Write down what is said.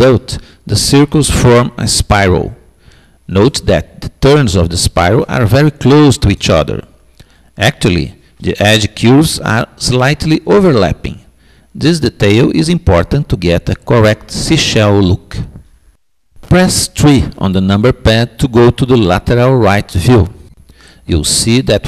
belt, the circles form a spiral. Note that the turns of the spiral are very close to each other. Actually, the edge curves are slightly overlapping. This detail is important to get a correct seashell look. Press 3 on the number pad to go to the lateral right view. You'll see that